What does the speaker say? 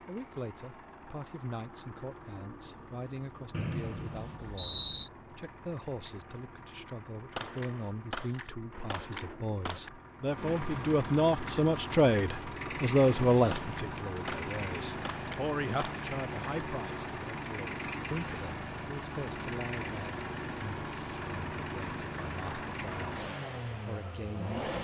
A week later, a party of knights and court-gallants, riding across the fields without the walls, checked their horses to look at a struggle which was going on between two parties of boys. Therefore it doeth not so much trade as those who are less particular with their wares. Or he hath to charge a high price to their trade. Winterbourne was first to lie abed, and was soundly waited by Master Giles, for again